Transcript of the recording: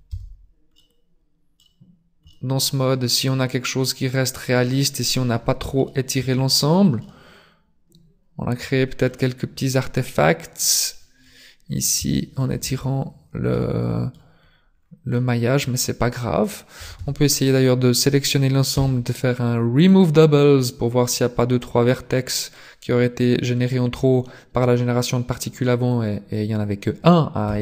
dans ce mode, si on a quelque chose qui reste réaliste et si on n'a pas trop étiré l'ensemble, on a créé peut-être quelques petits artefacts ici en étirant le maillage, mais c'est pas grave. On peut essayer d'ailleurs de sélectionner l'ensemble, de faire un remove doubles pour voir s'il n'y a pas 2-3 vertex qui auraient été générés en trop par la génération de particules avant, et il y en avait que un à